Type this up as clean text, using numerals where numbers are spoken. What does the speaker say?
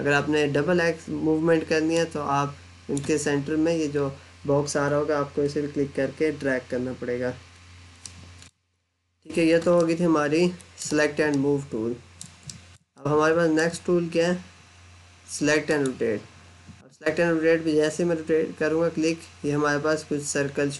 अगर आपने double x movement करनी है तो आप इनके सेंटर में ये जो बॉक्स आ रहा होगा आपको इसे भी क्लिक करके ड्रैग करना पड़ेगा। ठीक है, ये तो होगी थी हमारी सेलेक्ट एंड मूव टूल। अब हमारे पास नेक्स्ट टूल क्या है, सेलेक्ट एंड रोटेट। अब सेलेक्ट एंड रोटेट भी जैसे मैं रोटेट करूँगा क्लिक, ये हमारे पास कुछ सर्कल